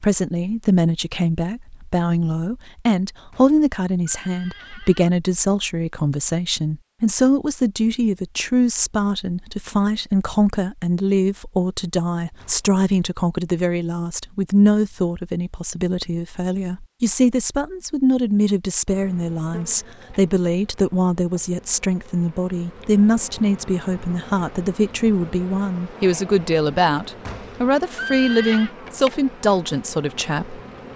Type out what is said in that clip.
Presently the manager came back, bowing low, and, holding the card in his hand, began a desultory conversation. And so it was the duty of a true Spartan to fight and conquer and live or to die, striving to conquer to the very last, with no thought of any possibility of failure. You see, the Spartans would not admit of despair in their lives. They believed that while there was yet strength in the body, there must needs be hope in the heart that the victory would be won. He was a good deal about. A rather free-living, self-indulgent sort of chap.